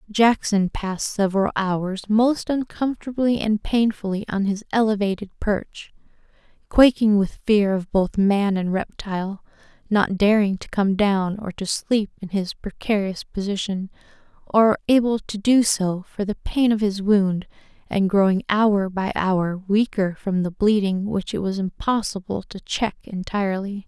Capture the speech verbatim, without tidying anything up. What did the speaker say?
Jackson passed several hours most uncomfortably and painfully on his elevated perch, quaking with fear of both man and reptile, not daring to come down or to sleep in his precarious position, or able to do so for the pain of his wound, and growing hour by hour weaker from the bleeding which it was impossible to check entirely.